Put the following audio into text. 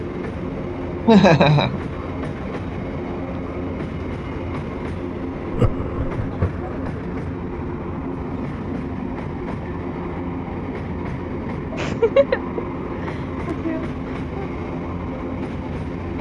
(no speech)